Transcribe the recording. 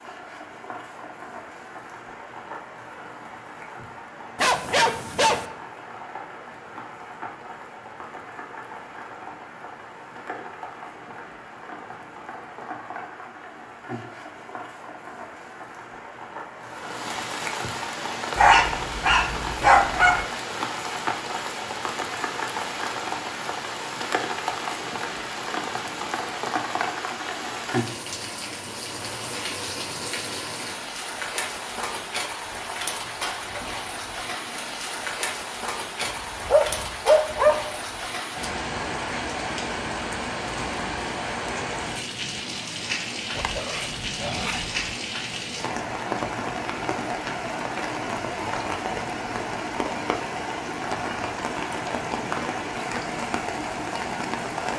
(no speech)